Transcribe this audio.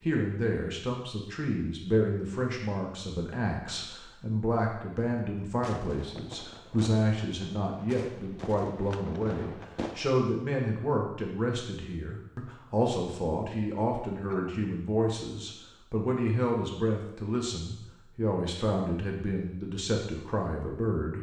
Here and there, stumps of trees bearing the fresh marks of an axe, and black abandoned fireplaces, whose ashes had not yet been quite blown away, showed that men had worked and rested here. Also thought he often heard human voices, but when he held his breath to listen, he always found it had been the deceptive cry of a bird.